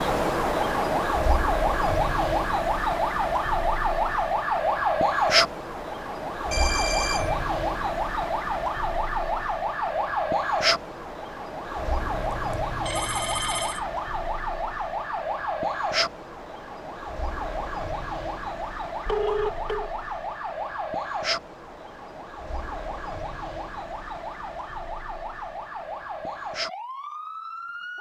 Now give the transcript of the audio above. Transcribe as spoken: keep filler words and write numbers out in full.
(no speech)